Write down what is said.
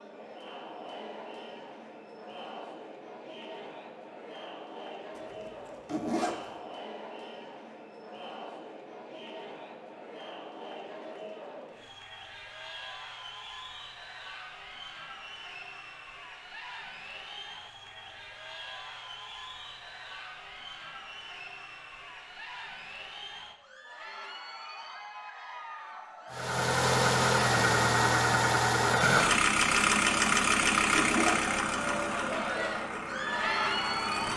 (no speech)